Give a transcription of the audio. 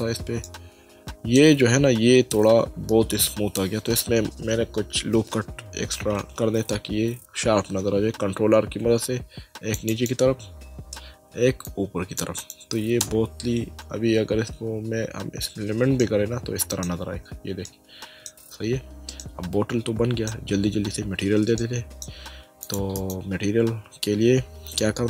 था इस पे। ये जो है ना ये थोड़ा बहुत स्मूथ आ गया, तो इसमें मैंने कुछ लूप कट एक्स्ट्रा कर दें ताकि ये शार्प नज़र आ जाए कंट्रोलर की मदद से, एक नीचे की तरफ एक ऊपर की तरफ। तो ये बहुत ही अभी अगर इसको हम इसमें लिमिट भी करें ना तो इस तरह नज़र आएगा, ये देखिए सही है। अब बोतल तो बन गया, जल्दी जल्दी से मटेरियल दे देते। तो मटेरियल के लिए क्या करना